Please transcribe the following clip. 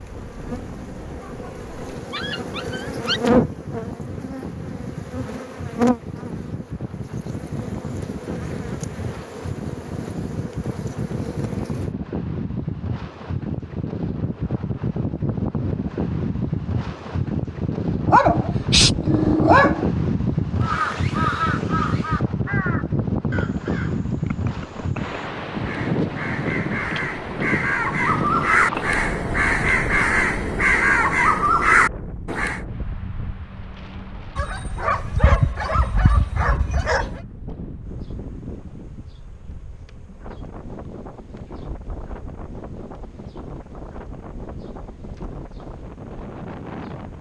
(no speech)